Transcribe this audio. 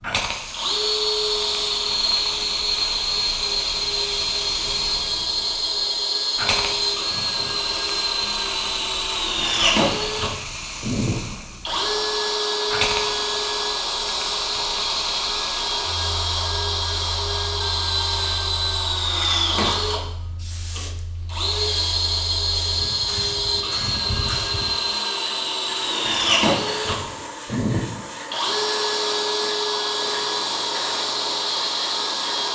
(no speech)